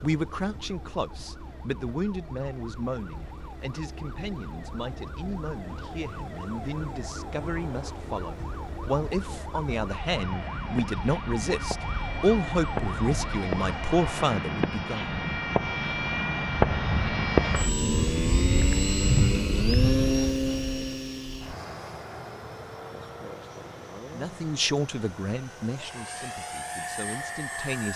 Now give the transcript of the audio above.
We were crouching close, but the wounded man was moaning, and his companions might at any moment hear him, and then discovery must follow. While if, on the other hand, we did not resist, all hope of rescuing my poor father would be gone. Nothing short of a grand national sympathy could so instantaneously